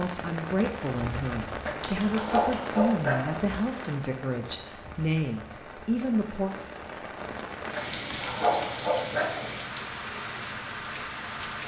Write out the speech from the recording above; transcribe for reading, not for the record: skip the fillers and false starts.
I'm grateful in her to have a secret feeling that the Helston vicarage, nay, even the port...